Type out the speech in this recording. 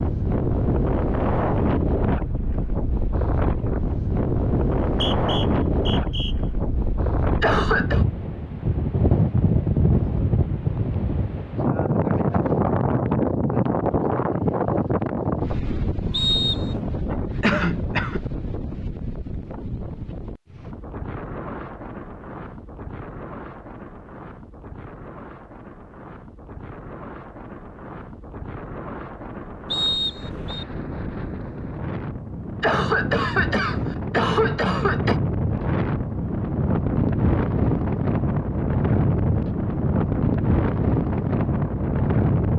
(no speech)